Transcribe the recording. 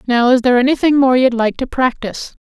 Now, is there anything more you'd like to practice?